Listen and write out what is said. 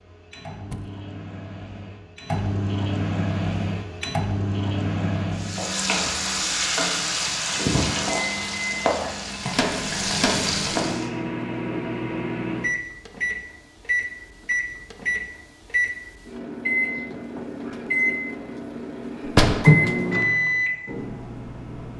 (no speech)